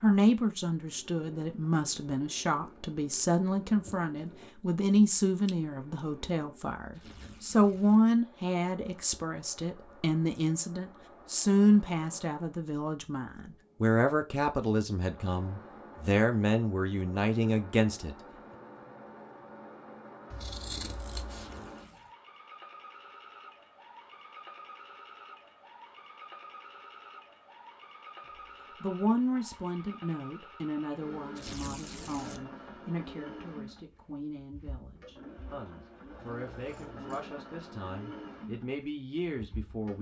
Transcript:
Her neighbors understood that it must have been a shock to be suddenly confronted with any souvenir of the hotel fire, so one had expressed it, and the incident soon passed out of the village mind. Wherever capitalism had come, there men were uniting against it. The one resplendent note in an otherwise modest home in a characteristic Queen Anne village. For if they can crush us this time, it may be years before